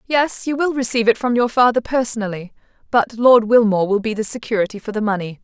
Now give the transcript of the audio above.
Yes, you will receive it from your father personally, but Lord Wilmore will be the security for the money.